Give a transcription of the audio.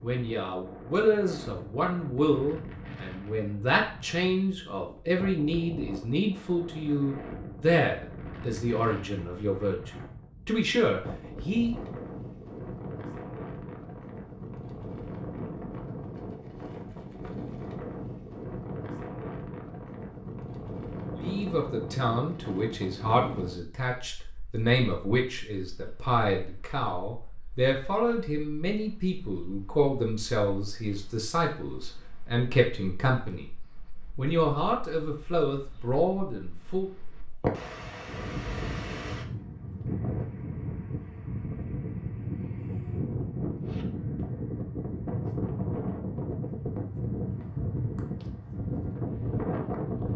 when your will is of one will, and when that change of every need is needful to you, there is the origin of your virtue. To be sure, he leave of the town to which his heart was attached, the name of which is the Pied Cow, there followed him many people who called themselves his disciples, and kept him company. When your heart overfloweth broad and full,